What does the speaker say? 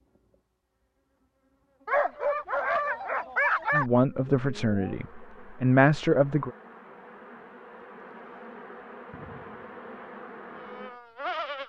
One of the fraternity, and master of the group.